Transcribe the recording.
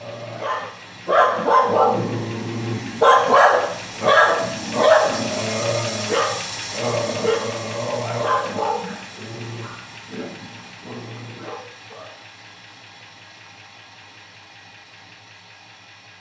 (no speech)